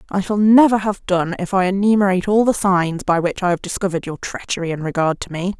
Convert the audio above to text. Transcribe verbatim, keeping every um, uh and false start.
I shall never have done if I enumerate all the signs by which I have discovered your treachery in regard to me.